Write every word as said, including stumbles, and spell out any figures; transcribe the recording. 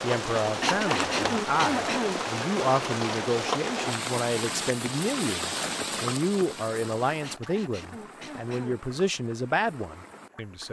The Emperor found me, and I, and you offer me negotiations when I have expended millions, when you are in alliance with England, and when your position is a bad one.